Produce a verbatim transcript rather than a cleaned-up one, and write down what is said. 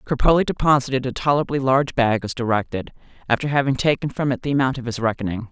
Cropoli deposited a tolerably large bag as directed, after having taken from it the amount of his reckoning.